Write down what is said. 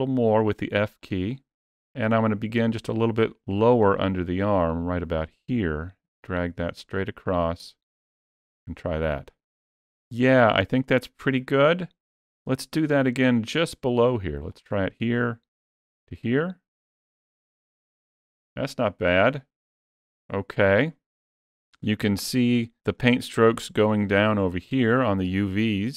little more with the F key. And I'm going to begin just a little bit lower under the arm, right about here. Drag that straight across and try that. Yeah, I think that's pretty good. Let's do that again just below here. Let's try it here to here. That's not bad. Okay. You can see the paint strokes going down over here on the UVs.